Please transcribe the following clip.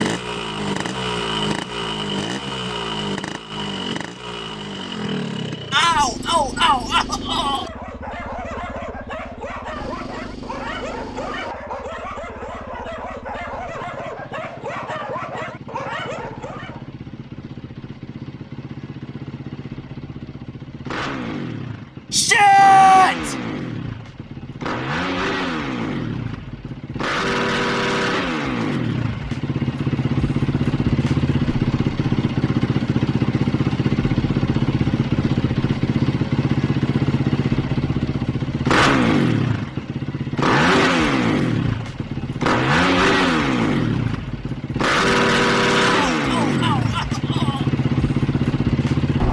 Ow! Ow! Ow! Ow!